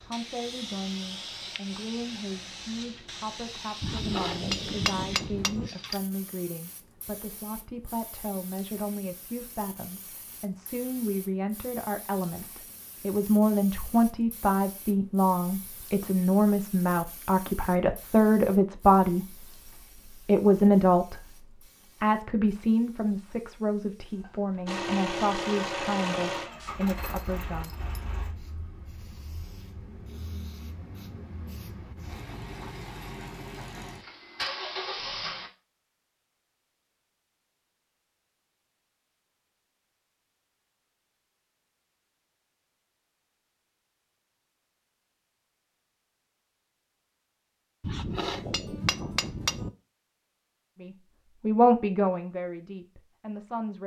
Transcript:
Humphrey joined me, and gleaming his huge copper capsules among me, his eyes gave me a friendly greeting. But this lofty plateau measured only a few fathoms, and soon we re-entered our element. It was more than 25 feet long. Its enormous mouth occupied a third of its body. It was an adult, as could be seen from the 6 rows of teeth forming an isosceles triangle in its upper jaw. We won't be going very deep, and the sun's